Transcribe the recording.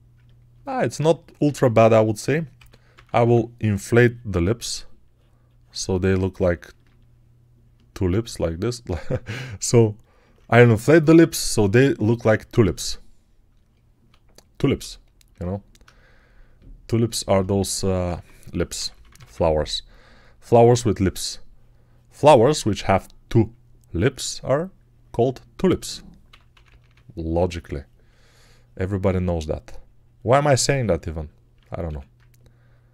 It's not ultra bad, I would say. I will inflate the lips so they look like two lips like this. So I inflate the lips so they look like tulips. Tulips, you know. Tulips are those lips, flowers. Flowers with lips. Flowers which have two lips are called tulips. Logically. Everybody knows that. Why am I saying that even? I don't know.